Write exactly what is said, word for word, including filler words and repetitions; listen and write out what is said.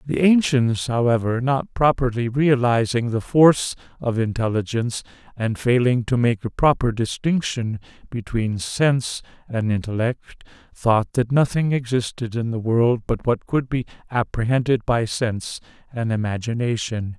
The ancients, however, not properly realizing the force of intelligence and failing to make a proper distinction between sense and intellect, thought that nothing existed in the world but what could be apprehended by sense and imagination.